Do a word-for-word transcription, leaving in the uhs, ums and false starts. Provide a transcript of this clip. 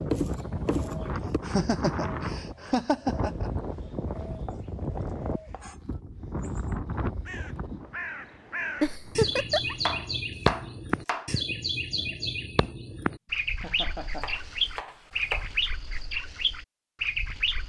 (no speech)